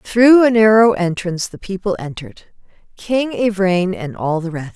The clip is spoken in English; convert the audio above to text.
Through a narrow entrance the people entered, King Ivain and all the rest.